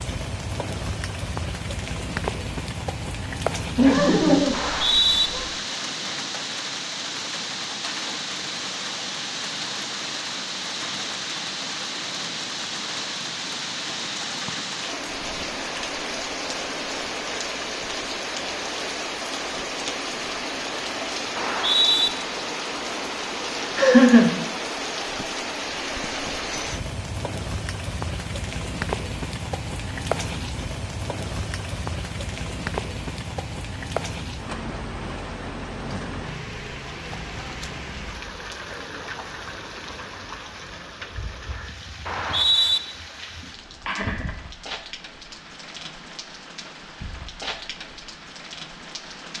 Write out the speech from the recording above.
(no speech)